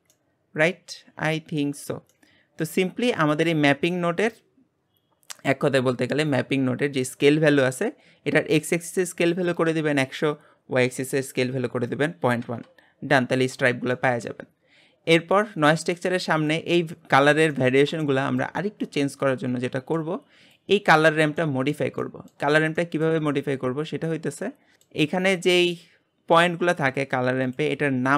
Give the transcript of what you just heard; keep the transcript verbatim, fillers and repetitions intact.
Right, I think so. তো simply আমাদের এই ম্যাপিং নোটের এক কথায় বলতে গেলে ম্যাপিং নোটের যে স্কেল ভ্যালু আছে এটার এক্স এক্সিসের স্কেল ভ্যালু করে দেবেন একশো, ওয়াই এক্সিসের স্কেল ভ্যালু করে দেবেন পয়েন্ট ওয়ান, ডান, তাহলে স্ট্রাইপগুলো পাওয়া যাবেন। এরপর নয়েজ টেক্সচারের সামনে এই কালারের ভ্যারিয়েশনগুলো আমরা আরেকটু চেঞ্জ করার জন্য যেটা করব, এই কালার র্যাম্পটা মডিফাই করব। কালার র্যাম্পটা কীভাবে মডিফাই করব সেটা হইতেছে, এখানে যেই পয়েন্টগুলো থাকে কালার র্যাম্পে এটার নাম